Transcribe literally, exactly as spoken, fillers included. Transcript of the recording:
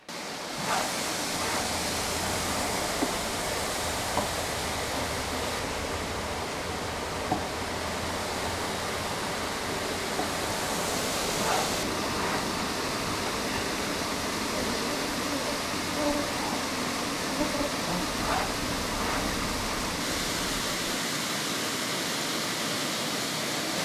(no speech)